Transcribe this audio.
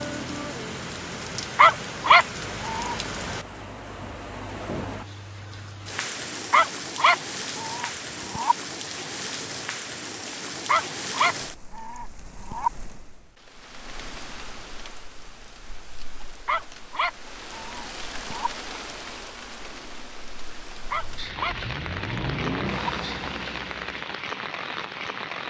(no speech)